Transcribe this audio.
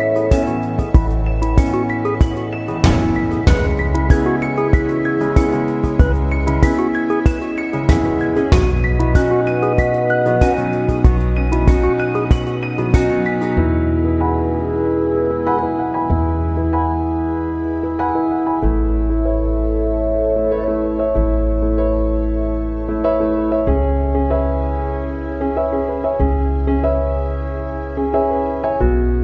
(no speech)